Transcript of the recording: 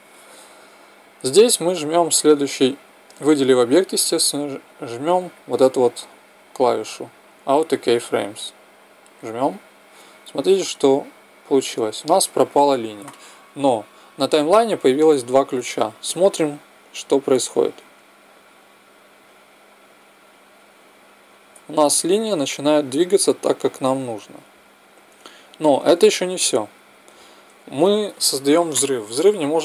Здесь мы жмем следующий, выделив объект, естественно, жмем вот эту вот клавишу Auto Keyframes. Жмем. Смотрите, что получилось. У нас пропала линия. Но на таймлайне появилось два ключа. Смотрим, что происходит. У нас линия начинает двигаться так, как нам нужно. Но это еще не все. Мы создаем взрыв. Взрыв не может